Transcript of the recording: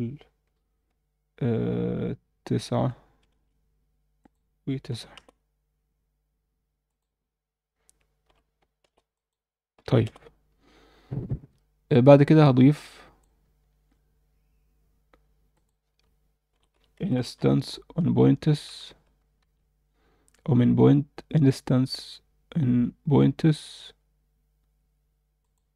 9 و9. طيب بعد كده هضيف instance on points أو من point instance in points